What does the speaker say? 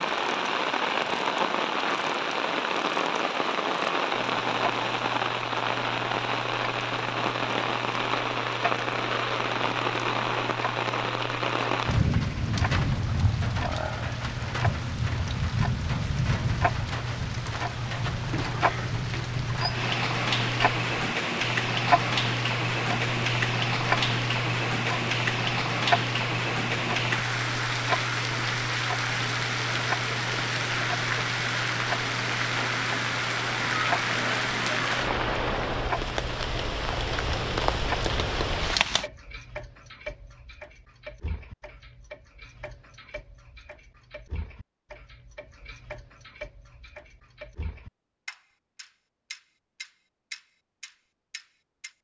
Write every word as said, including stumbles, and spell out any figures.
(no speech)